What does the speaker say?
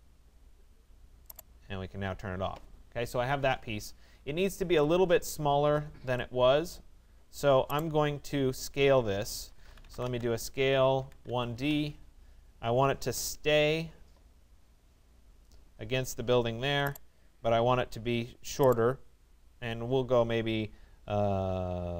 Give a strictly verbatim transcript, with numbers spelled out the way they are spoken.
And we can now turn it off. Okay, so I have that piece. It needs to be a little bit smaller than it was. So I'm going to scale this. So let me do a scale one D. I want it to stay against the building there, but I want it to be shorter. And we'll go maybe uh,